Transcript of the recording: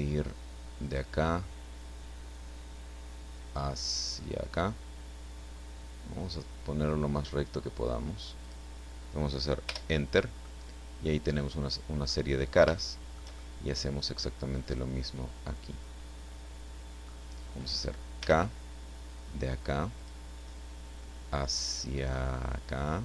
ir de acá hacia acá. Vamos a ponerlo lo más recto que podamos. Vamos a hacer Enter y ahí tenemos una serie de caras y hacemos exactamente lo mismo aquí. Vamos a hacer K de acá hacia acá